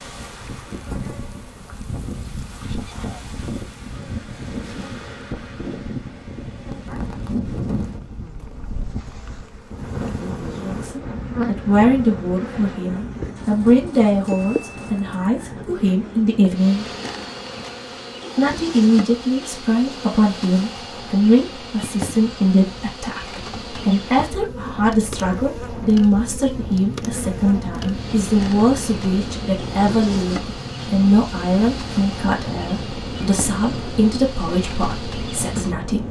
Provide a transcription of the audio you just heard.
Wearing the wool for him and bring their horns and hides to him in the evening. Natty immediately sprang upon him, and Ring assisted in the attack, and after a hard struggle, they mastered him a second time. He is the worst witch that ever lived, and no iron can cut her. The sub into the porridge pot, said Natty.